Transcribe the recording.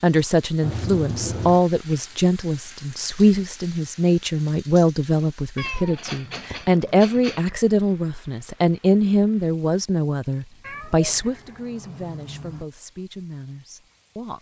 Under such an influence, all that was gentlest and sweetest in his nature might well develop with rapidity, and every accidental roughness, and in him there was no other, by swift degrees vanish from both speech and manners. Walk